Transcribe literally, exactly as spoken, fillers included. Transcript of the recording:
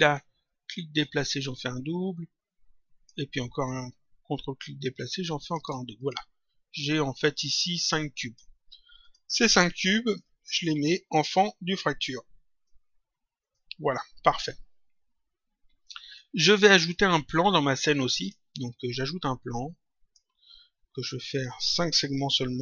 là, clic déplacé, j'en fais un double, et puis encore un contrôle-clic déplacé, j'en fais encore un double. Voilà. J'ai en fait ici cinq cubes. Ces cinq cubes, je les mets en fond du fracture. Voilà, parfait. Je vais ajouter un plan dans ma scène aussi. Donc euh, j'ajoute un plan, que je fais cinq segments seulement.